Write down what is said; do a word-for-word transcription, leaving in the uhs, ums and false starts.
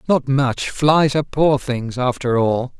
Not much flies are poor things after all.